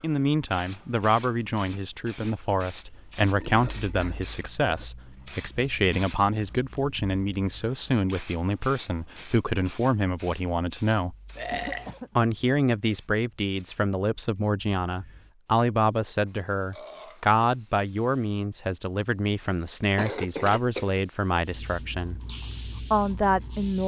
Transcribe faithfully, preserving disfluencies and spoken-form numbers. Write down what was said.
In the meantime, the robber rejoined his troop in the forest, and recounted to them his success, expatiating upon his good fortune in meeting so soon with the only person who could inform him of what he wanted to know. On hearing of these brave deeds from the lips of Morgiana, Ali Baba said to her, "God, by your means, has delivered me from the snares these robbers laid for my destruction." On that